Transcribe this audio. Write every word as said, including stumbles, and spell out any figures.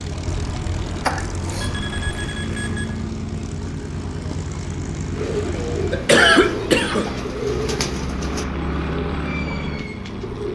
(no speech)